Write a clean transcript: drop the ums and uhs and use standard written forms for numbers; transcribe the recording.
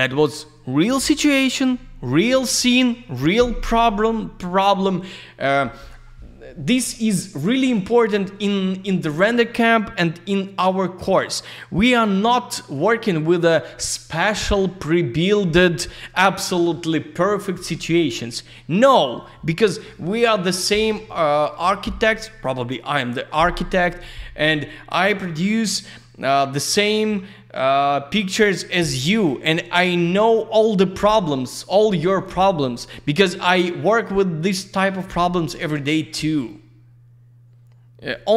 That was real situation, real scene, real problem. This is really important in the render camp and in our course. We are not working with a special pre-built, absolutely perfect situations. No, because we are the same architects. Probably I am the architect, and I produce the same pictures as you, and I know all the problems, all your problems, because I work with this type of problems every day too.